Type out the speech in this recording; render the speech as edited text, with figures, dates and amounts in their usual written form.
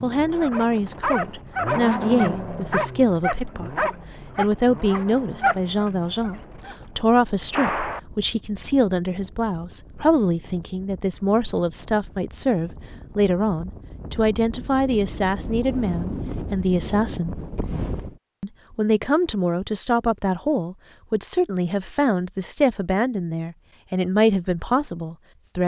while handling Marius' coat, Thénardier, with the skill of a pickpocket, and without being noticed by Jean Valjean, tore off a strip which he concealed under his blouse, probably thinking that this morsel of stuff might serve, later on, to identify the assassinated man and the assassin. When they come tomorrow to stop up that hole, would certainly have found the stiff abandoned there, and it might have been possible, thread